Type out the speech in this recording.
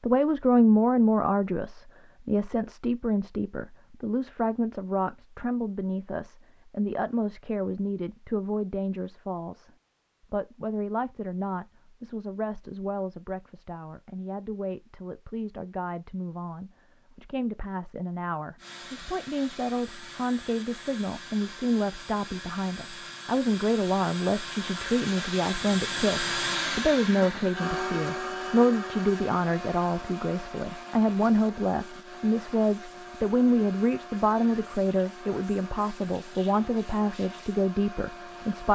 The way was growing more and more arduous, the ascent steeper and steeper. The loose fragments of rock trembled beneath us, and the utmost care was needed to avoid dangerous falls. But, whether he liked it or not, this was a rest as well as a breakfast hour, and he had to wait till it pleased our guide to move on, which came to pass in an hour. This point being settled, Hans gave the signal, and we soon left Stapi behind us. I was in great alarm lest she should treat me to the Icelandic kiss, but there was no occasion to fear, nor did she do the honors at all too gracefully. I had one hope left, and this was that when we had reached the bottom of the crater it would be impossible, for want of a passage, to go deeper, in spite